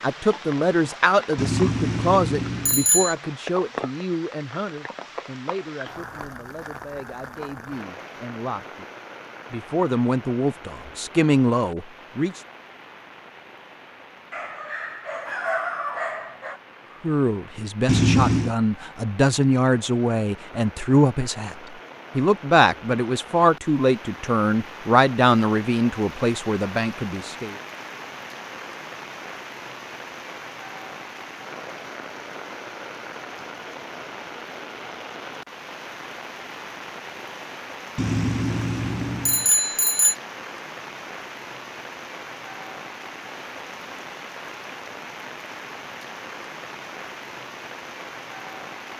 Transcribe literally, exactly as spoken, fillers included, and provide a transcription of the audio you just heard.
I took the letters out of the secret closet before I could show it to you and Hunter, and later I put them in the leather bag I gave you and locked it. Before them went the wolf dog, skimming low, reached, hurled his best shotgun a dozen yards away, and threw up his hat. He looked back, but it was far too late to turn, ride down the ravine to a place where the bank could be scaled.